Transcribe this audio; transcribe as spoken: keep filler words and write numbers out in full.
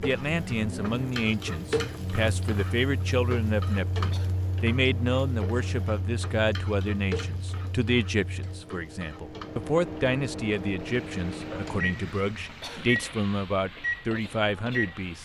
The Atlanteans among the ancients passed for the favorite children of Neptune. They made known the worship of this god to other nations, to the Egyptians, for example. The fourth dynasty of the Egyptians, according to Brugsch, dates from about thirty-five hundred B C.